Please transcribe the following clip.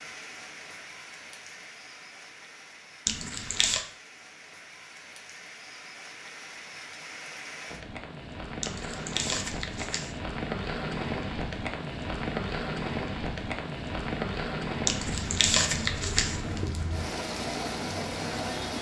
(no speech)